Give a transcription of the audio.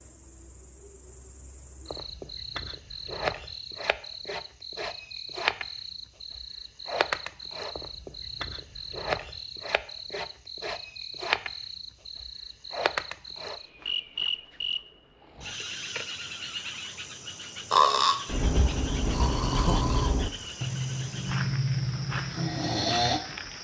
(no speech)